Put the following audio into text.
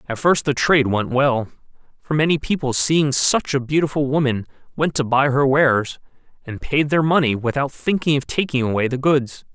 At first the trade went well, for many people seeing such a beautiful woman went to buy her wares and paid their money without thinking of taking away the goods.